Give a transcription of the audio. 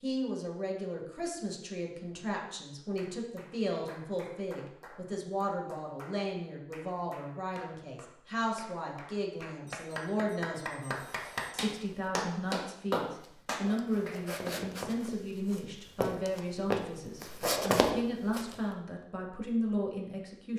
He was a regular Christmas tree of contraptions when he took the field in full fig, with his water bottle, lanyard, revolver, riding case, housewife, gig lamps, and the Lord knows what all. 60,000 knights' feet. The number of these was insensibly diminished by various artifices, and the king at last found that by putting the law in execution